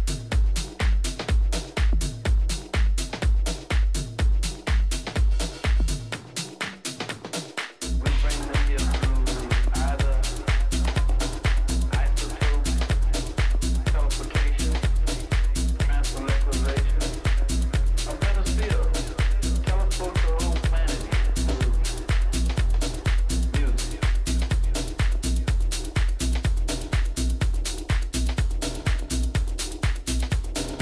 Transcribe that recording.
(no speech)